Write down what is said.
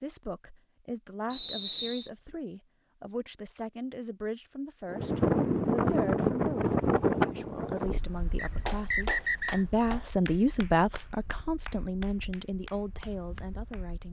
This book is the last of a series of 3, of which the second is abridged from the first, the third from both. Usual, at least among the upper classes, and baths and the use of baths are constantly mentioned in the old tales and other writings.